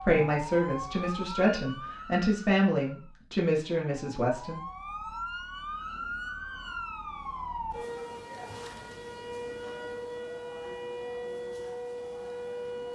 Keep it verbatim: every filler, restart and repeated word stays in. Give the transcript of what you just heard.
Pray my service to Mister Stretton and his family, to Mister and Missus Weston.